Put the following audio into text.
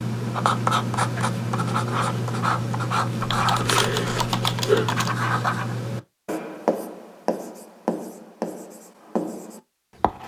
(no speech)